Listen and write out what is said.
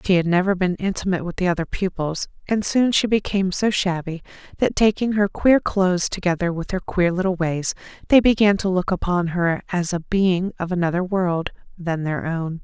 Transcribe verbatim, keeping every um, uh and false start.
She had never been intimate with the other pupils, and soon she became so shabby that, taking her queer clothes together with her queer little ways, they began to look upon her as a being of another world than their own.